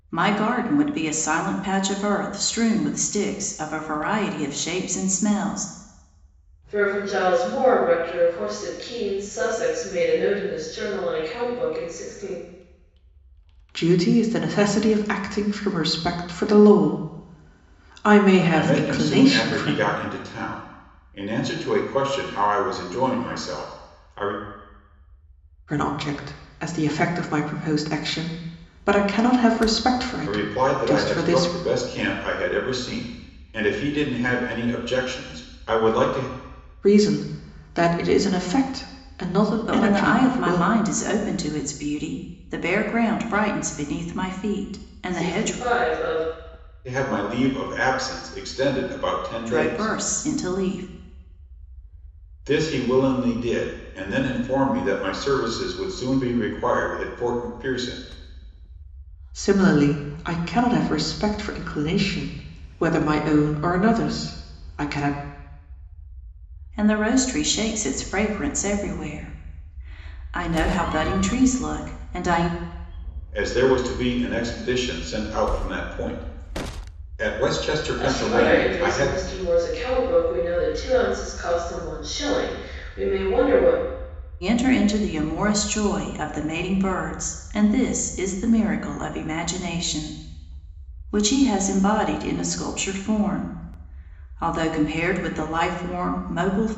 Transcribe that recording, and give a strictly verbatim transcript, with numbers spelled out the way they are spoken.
My garden would be a silent patch of earth strewn with sticks of a variety of shapes and smells. For from Giles Moore, rector of Horsted Keynes, Sussex, made a note in his journal and account book in sixteen. Duty is the necessity of acting from respect for the law. I may have I inclination for... after he got into town. In answer to a question how I was enjoying myself, I... Re- for an object, as the effect of my proposed action, but I cannot have respect for it. I replied that I had struck this... the best camp I had ever seen, and if he didn't have any objections, I would like to... Reason that it is an effect, and not an... But when the eye of my will. mind is open to its beauty, the bare ground brightens beneath my feet, and the hedge... Of... I have my leave of absence extended about ten days. Bursts into leave. This he willingly did, and then informed me that my services would soon be required at Fort McPherson. Similarly, I cannot have respect for inclination, whether my own or another's. I cannot... And the rose tree shakes its fragrance everywhere. I know how budding trees look, and I... As there was to be an expedition sent out from that point. At Westchester, Pennsylvania, I had... Mister Moore's account book, we know that two ounces cost him one shilling. We may wonder what... We enter into the amorous joy of the mating birds, and this is the miracle of imagination, which he has embodied in a sculptured form. Although compared with the life-warm, mobile